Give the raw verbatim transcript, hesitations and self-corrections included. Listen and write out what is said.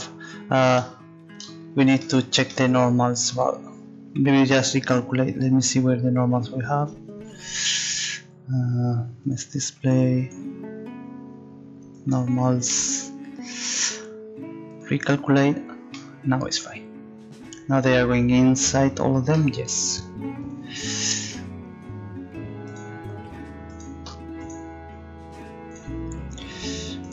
uh, we need to check the normals. Well, maybe just recalculate. Let me see where the normals we have. Uh, let's display normals, recalculate. Now it's fine. Now they are going inside all of them. Yes.